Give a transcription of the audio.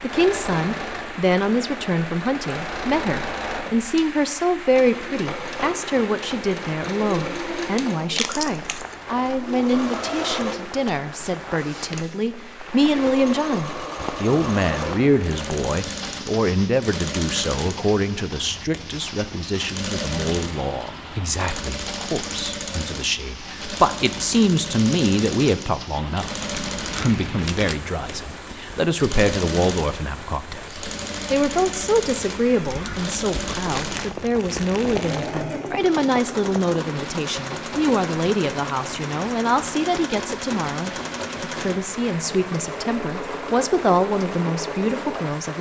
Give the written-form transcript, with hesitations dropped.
The king's son then, on his return from hunting, met her, and seeing her so very pretty, asked her what she did there alone, and why she cried. "I've an invitation to dinner," said Bertie timidly, "me and William John." The old man reared his boy, or endeavoured to do so, according to the strictest requisitions of the moral law. "Exactly, of course," answered the shade. "But it seems to me that we have talked long enough. I'm becoming very drowsy. Let us repair to the Waldorf and have a cocktail." They were both so disagreeable and so proud that there was no living with them. "Write him a nice little note of invitation. You are the lady of the house, you know, and I'll see that he gets it tomorrow." Her courtesy and sweetness of temper was withal one of the most beautiful girls ever